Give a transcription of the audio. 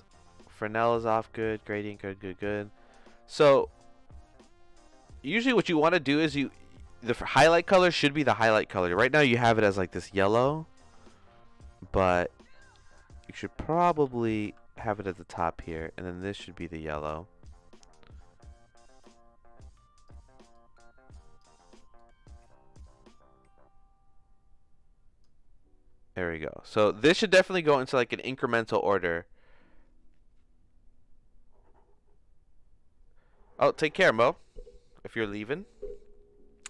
Fresnel is off, good. Gradient, good. So usually what you want to do is the highlight color should be the highlight color. Right now you have it as like this yellow, but you should probably have it at the top here, and then this should be the yellow. There we go. So this should definitely go into like an incremental order. Oh, take care, Mo, if you're leaving.